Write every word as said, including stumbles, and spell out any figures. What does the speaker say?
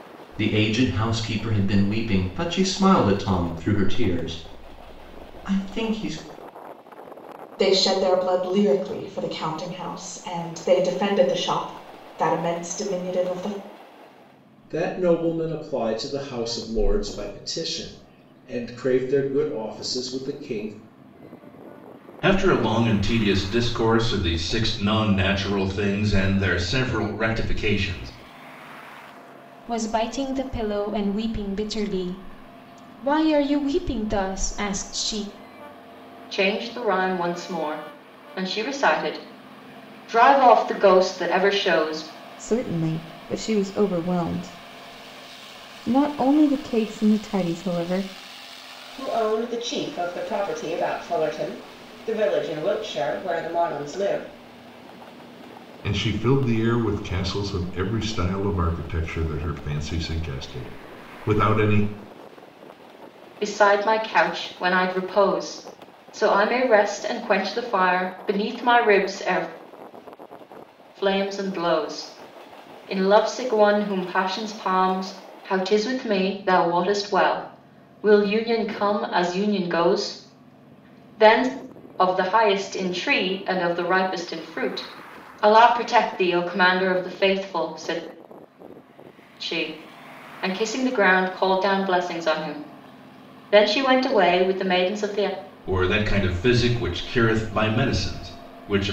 The aged housekeeper had been weeping, but she smiled at Tom through her tears. I think he's... They shed their blood lyrically for the counting house, and they defended the shop, that immense diminutive of the... That nobleman applied to the House of Lords by petition, and craved their good offices with the king. After a long and tedious discourse of these six non-natural things and their several rectifications, was biting the pillow and weeping bitterly. Why are you weeping thus? Asked she. Changed the rhyme once more, and she recited, Drive off the ghost that ever shows. Certainly, but she was overwhelmed. Not only the Cates and the Tidys, however, who owned the chief of the property about Fullerton, the village in Wiltshire where the Monons live. And she filled the air with castles of every style of architecture that her fancy suggested, without any... Beside my couch when I'd repose, so I may rest and quench the fire beneath my ribs ere flames and blows. In lovesick one whom passion's palms, how 'tis with me, thou wottest well. Will union come as union goes? Then, of the highest in tree and of the ripest in fruit, Allah protect thee, O commander of the faithful, said she, and kissing the ground called down blessings on him. Then she went away with the maidens of the... Or that kind of physic which cureth by medicines, which